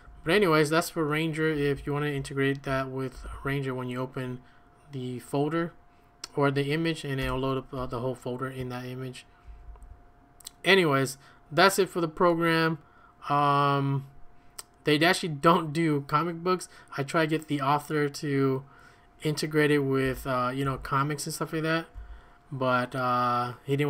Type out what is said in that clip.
But anyways, that's for Ranger. If you want to integrate that with Ranger when you open the folder or the image, and it'll load up the whole folder in that image. Anyways, that's it for the program. They actually don't do comic books. I try to get the author to integrate it with you know, comics and stuff like that, but he didn't